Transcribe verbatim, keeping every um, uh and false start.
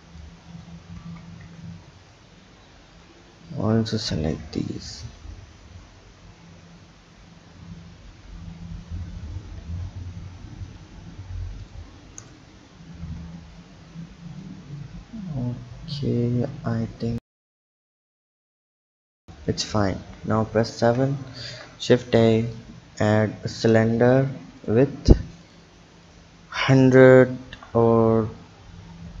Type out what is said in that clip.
Also select these. Okay, I think it's fine. Now press seven, shift A, add a cylinder with one hundred or